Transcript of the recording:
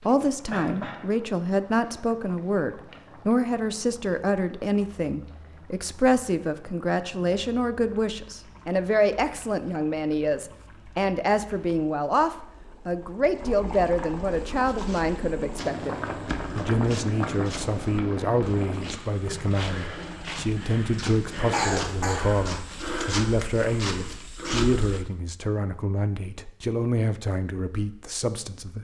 All this time, Rachel had not spoken a word, nor had her sister uttered anything expressive of congratulation or good wishes. And a very excellent young man he is. And as for being well off, a great deal better than what a child of mine could have expected. The generous nature of Sophie was outraged by this command. She attempted to expostulate with her father, but he left her angrily, reiterating his tyrannical mandate. She'll only have time to repeat the substance of it.